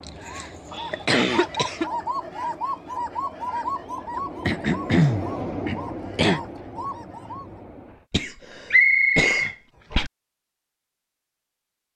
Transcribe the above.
(no speech)